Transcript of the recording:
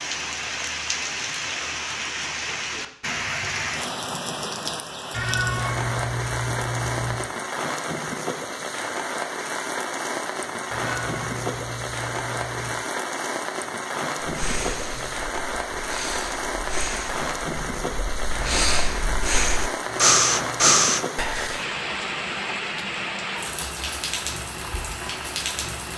(no speech)